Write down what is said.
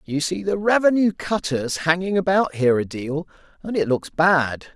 You see, the revenue cutters hanging about here a deal, and it looks bad.